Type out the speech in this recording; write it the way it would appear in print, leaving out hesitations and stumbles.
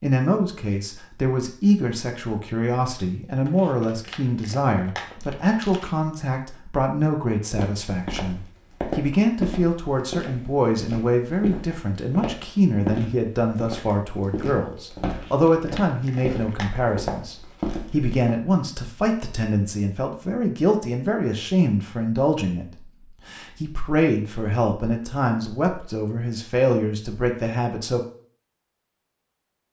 In MO's case, there was eager sexual curiosity and a more or less keen desire, but actual contact brought no great satisfaction. He began to feel toward certain boys in a way very different and much keener than he had done thus far toward girls, although at the time he made no comparisons. He began at once to fight the tendency and felt very guilty and very ashamed for indulging it. He prayed for help and at times wept over his failures to break the habit so